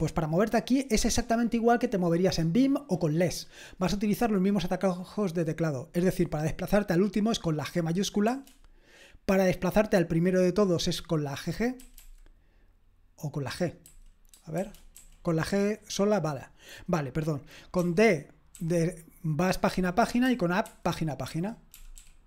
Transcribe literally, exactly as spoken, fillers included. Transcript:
Pues para moverte aquí es exactamente igual que te moverías en Vim o con less. Vas a utilizar los mismos atajos de teclado. Es decir, para desplazarte al último es con la G mayúscula. Para desplazarte al primero de todos es con la G G. O con la G. A ver. Con la G sola, vale. Vale, perdón. Con D de, vas página a página y con A página a página.